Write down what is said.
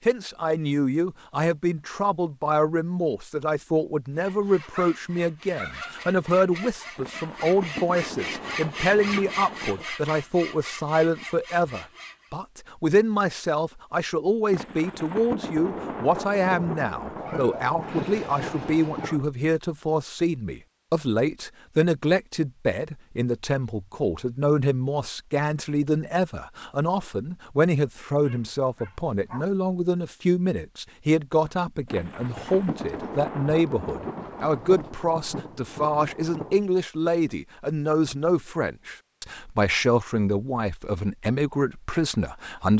Since I knew you, I have been troubled by a remorse that I thought would never reproach me again, and have heard whispers from old voices impelling me upward that I thought were silent for ever. But within myself I shall always be towards you what I am now, though outwardly I shall be what you have heretofore seen me. Of late, the neglected bed in the Temple Court had known him more scantily than ever, and often, when he had thrown himself upon it no longer than a few minutes, he had got up again and haunted that neighbourhood. Our good Pross Defarge is an English lady, and knows no French. By sheltering the wife of an emigrant prisoner under